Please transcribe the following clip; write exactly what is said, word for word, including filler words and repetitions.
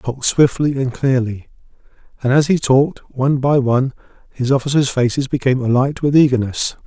spoke swiftly and clearly, and as he talked, one by one, his officers' faces became alight with eagerness.